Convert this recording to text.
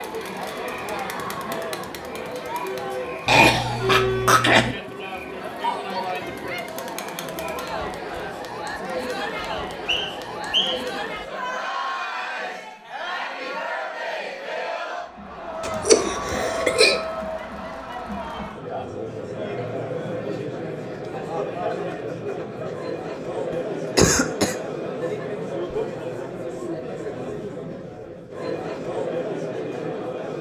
(no speech)